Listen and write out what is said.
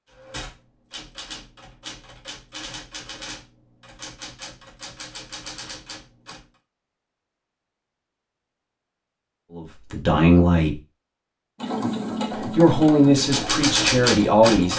Of the dying light. Your Holiness has preached charity always,